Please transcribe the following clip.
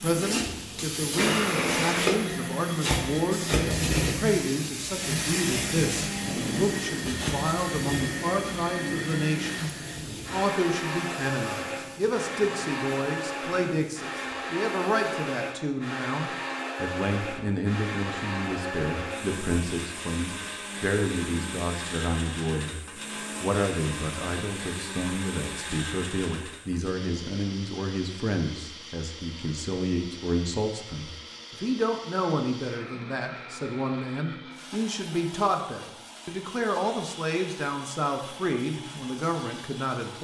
President, if the waving of statues of Artemis Ward and praise of such a deed as this, the book should be filed among the archives of the nation. Authors should be canonized. Give us Dixie, boys. Play Dixie. We have a right to that tune now. At length, in indignation and despair, the prince exclaimed, "Spare me these gods that I adore. What are they but idols of stone without speech or feeling? These are his enemies or his friends, as he conciliates or insults them." "If he don't know any better than that," said one man, "he should be taught better. To declare all the slaves down south freed, when the government could not enforce